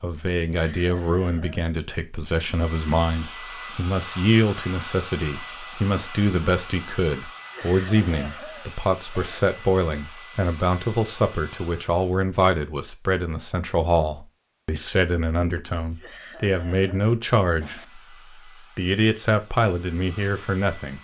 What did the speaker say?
A vague idea of ruin began to take possession of his mind. He must yield to necessity. He must do the best he could. Towards evening, the pots were set boiling, and a bountiful supper to which all were invited was spread in the central hall. They said in an undertone, "They have made no charge. The idiots have piloted me here for nothing."